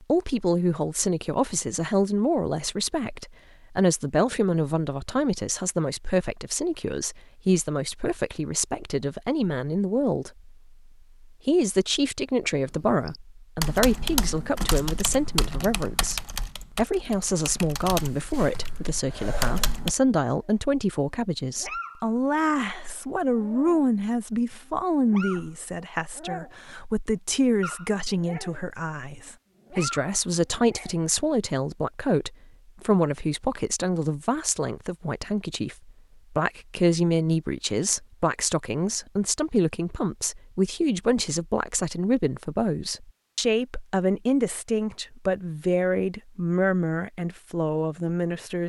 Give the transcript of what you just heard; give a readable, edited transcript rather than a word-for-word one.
All people who hold sinecure offices are held in more or less respect, and as the Belfriman of Vondervotteimittis has the most perfect of sinecures, he is the most perfectly respected of any man in the world. He is the chief dignitary of the borough, and the very pigs look up to him with a sentiment of reverence. Every house has a small garden before it, with a circular path, a sundial, and 24 cabbages. "Alas, what a ruin has befallen thee," said Hester, with the tears gushing into her eyes. His dress was a tight-fitting swallow-tailed black coat, from one of whose pockets dangled a vast length of white handkerchief, black kerseymere knee-breeches, black stockings, and stumpy-looking pumps, with huge bunches of black satin ribbon for bows. Shape of an indistinct but varied murmur and flow of the minister's